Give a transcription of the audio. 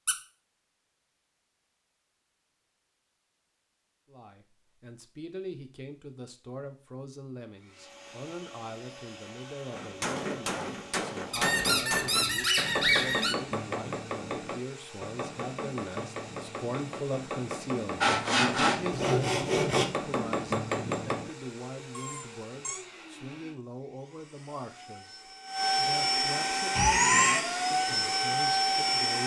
Fly, and speedily he came to the store of frozen lemmings, on an islet in the middle of the winter night, so high above the white and clear swans had their nest, scornful of concealment. He put his eyes to rise and detected the wide-winged bird swinging low over the marshes.